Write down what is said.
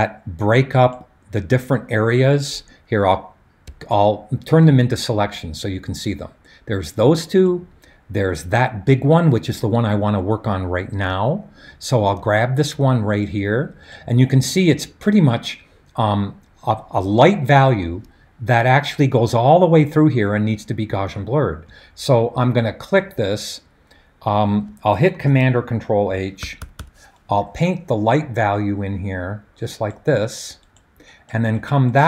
break up the different areas. Here, I'll turn them into selections so you can see them. There's those two. There's that big one, which is the one I want to work on right now. So I'll grab this one right here, and you can see it's pretty much a light value that actually goes all the way through here and needs to be Gaussian blurred. So I'm going to click this. I'll hit Command or Control H. I'll paint the light value in here just like this, and then come that